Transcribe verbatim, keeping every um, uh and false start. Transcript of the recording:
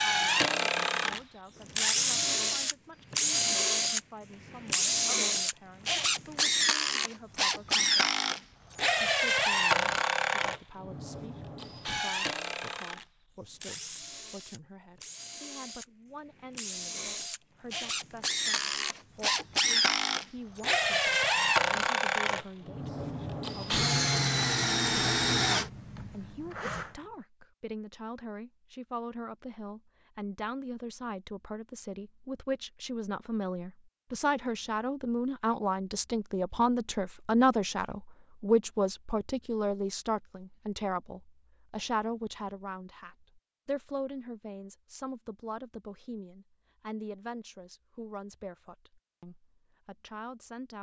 I know that Tatiana naturally finds it much easier to confide in someone other than your parents who would seem to be her proper comfort. She sits in alone, without the power to speak, to cry, or cough, or stir, or turn her head. She had but one enemy in the world, her Jack's best friend, or at least he was her best friend until the date of her engagement. All of a sudden, he disappeared. And here it was dark! Bidding the child hurry, she followed her up the hill and down the other side to a part of the city with which she was not familiar. Beside her shadow the moon outlined distinctly upon the turf another shadow, which was particularly startling and terrible, a shadow which had a round hat. There flowed in her veins some of the blood of the Bohemian and the adventuress who runs barefoot. A child sent out